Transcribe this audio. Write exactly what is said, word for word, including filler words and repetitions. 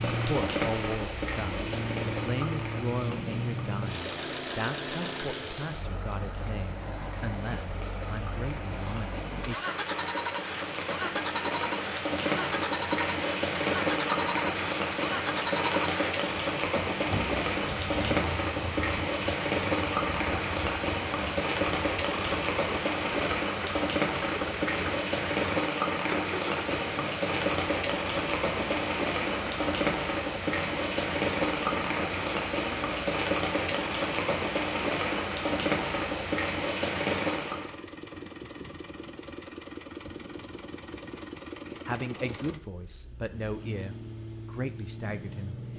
Court all wore style. The flame royal in your dime. That's how Court Plaster got its name. Unless I'm greatly lying. Having a good voice but no ear greatly staggered him.